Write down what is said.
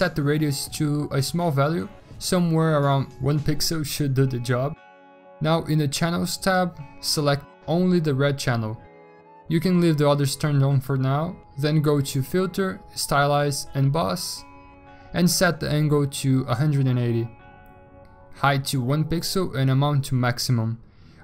Set the radius to a small value, somewhere around 1 pixel should do the job. Now in the channels tab, select only the red channel. You can leave the others turned on for now, then go to Filter, Stylize and Boss, and set the angle to 180. Height to 1 pixel and amount to maximum.